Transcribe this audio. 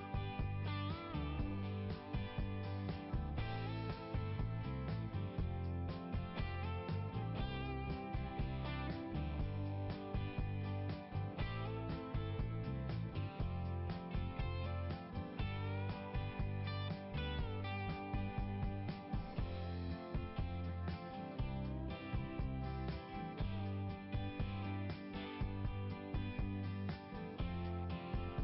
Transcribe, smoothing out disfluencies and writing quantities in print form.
(no speech)